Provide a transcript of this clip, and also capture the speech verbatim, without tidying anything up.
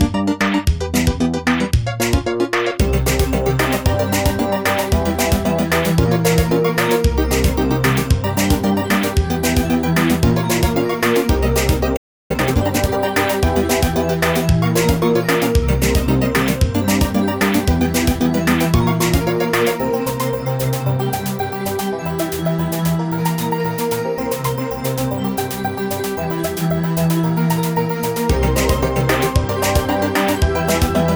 (no speech)